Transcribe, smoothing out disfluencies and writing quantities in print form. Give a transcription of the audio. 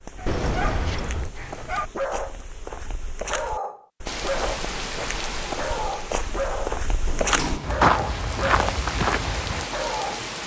(no speech)